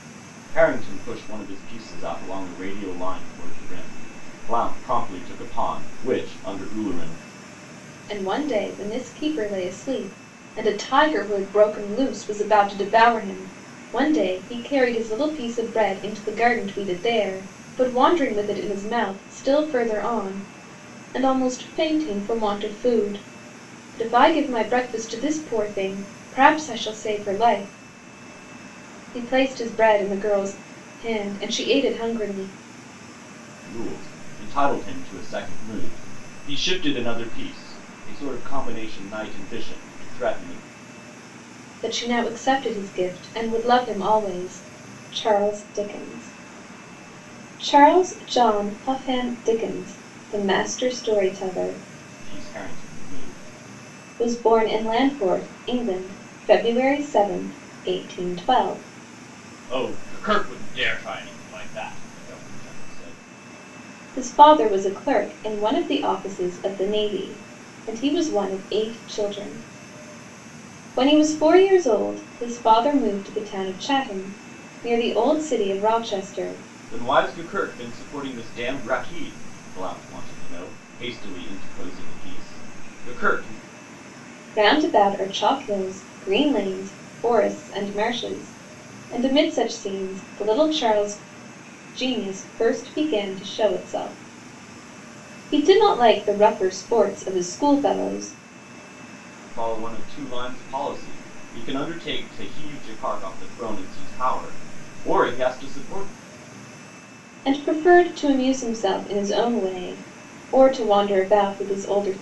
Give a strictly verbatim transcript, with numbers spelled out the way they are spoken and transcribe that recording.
Harrington pushed one of his pieces out along the radial line towards the rim. Blount promptly took a pawn, which, under Ulleran. And one day, when this keeper lay asleep, and a tiger who had broken loose was about to devour him, one day he carried his little piece of bread into the garden to eat it there, but wandering with it in his mouth still further on, and almost fainting for want of food. But if I give my breakfast to this poor thing, perhaps I shall save her life. He placed his bread in the girl's hand, and she ate it hungrily. Rules entitled him to a second move. He shifted another piece, a sort of combination knight and bishop, to threaten him. But she now accepted his gift, and would love him always. Charles Dickens. Charles John Huffam Dickens, the master storyteller, was born in Landford, England, February seventh, eighteen twelve. Oh, Kirk wouldn't dare try anything like that, the Governor General said. His father was a clerk in one of the offices of the Navy, and he was one of eight children. When he was four years old, his father moved to the town of Chatham, near the old city of Rochester. Then why has Kirk been supporting this damned Rakheed? Blount wanted to know, hastily interposing a piece. Kirk. Round about are chalk hills, green lanes, forests, and marshes, and amid such scenes the little Charles' genius first began to show itself. He did not like the rougher sports of his schoolfellows. Follow one of two lines of policy. He can undertake to heave Jacquard off the throne and seize power, or he has to support him. And preferred to amuse himself in his own way, or to wander about with his older